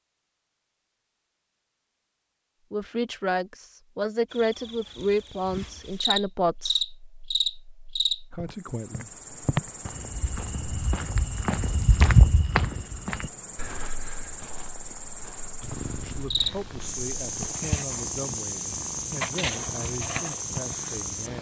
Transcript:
With rich rugs, was decorated with rare plants in china pots. Consequently, he looked hopelessly at the pin on the dumb waiter, and then at his incapacitating hand.